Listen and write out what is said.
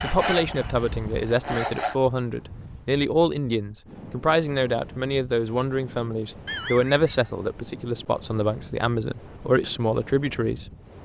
The population of Tabatinga is estimated at 400, nearly all Indians, comprising no doubt many of those wandering families who were never settled at particular spots on the banks of the Amazon or its smaller tributaries.